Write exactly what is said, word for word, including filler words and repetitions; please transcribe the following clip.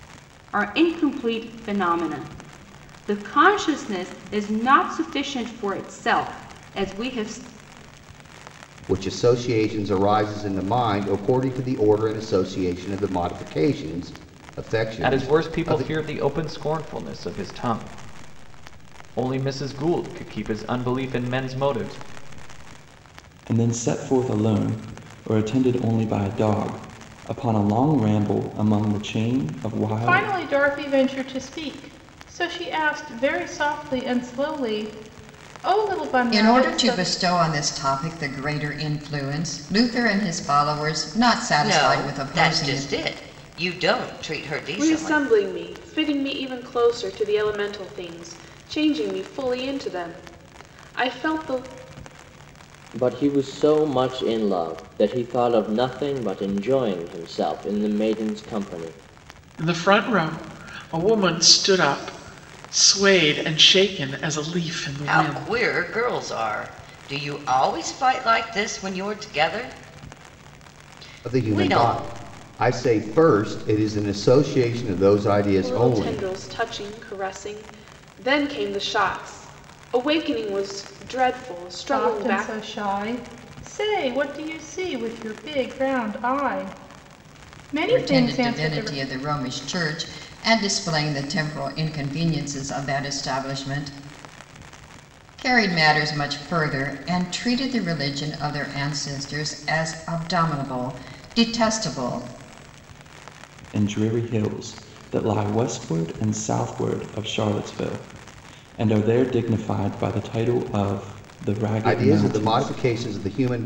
are incomplete phenomena. The consciousness is not sufficient for itself, as we have st- which associations arises in the mind according to the order and association of the modifications, affections. At his worst, people the feared the open scornfulness of his tongue. Only Missus Gould could keep his unbelief in men's motives. And then set forth alone, or attended only by a dog, upon a long ramble among the chain of wild... Finally Dorothy ventured to speak, so she asked very softly and slowly, "Oh, little Bunbury..." In order to bestow on this topic the greater influence, Luther and his followers, not satisfied no, with opposing that's just it. it. You don't treat her decently. Reassembling me, fitting me even closer to the elemental things, changing me fully into them. I felt the... But he was so much in love that he thought of nothing but enjoying himself in the maiden's company. In the front row, a woman stood up, swayed and shaken as a leaf in the How wind. How queer girls are. Do you always fight like this when you're together? Of the human body. I say first, it is an association of those ideas Little only. Tendrils touching, caressing. Then came the shots. Awakening was dreadful, struggling back. Often so shy. Say, what do you see with your big round eye? Many Pretended things divinity the... of the Romish Church and displaying the temporal inconveniences of that establishment, carried matters much further and treated the religion of their ancestors as abominable, detestable. In dreary hills that lie westward and southward of Charlottesville, and are there dignified by the title of the Ragged Mountains. Ideas of the modifications of the human